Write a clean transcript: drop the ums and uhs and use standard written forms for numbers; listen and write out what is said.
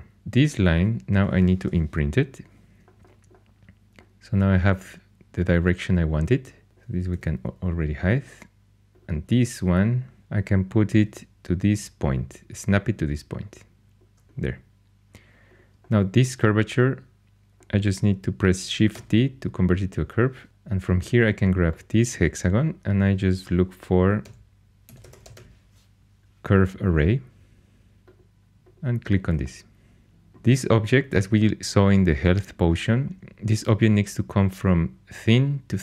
This line, now I need to imprint it. So now I have the direction I wanted. This we can already hide. And this one, I can put it to this point, snap it to this point. There. Now this curvature, I just need to press Shift D to convert it to a curve. And from here I can grab this hexagon and I just look for curve array and click on this. This object, as we saw in the health potion, this object needs to come from thin to